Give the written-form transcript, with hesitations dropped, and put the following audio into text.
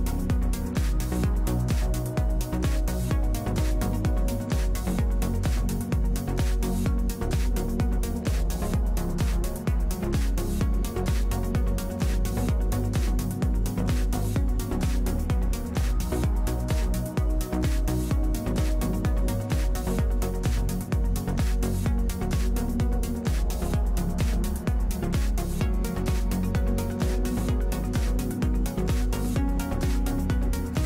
(no speech)